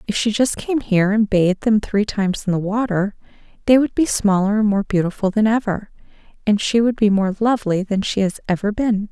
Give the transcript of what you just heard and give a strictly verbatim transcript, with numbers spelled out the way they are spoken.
If she just came here and bathed them three times in the water, they would be smaller and more beautiful than ever, and she would be more lovely than she has ever been.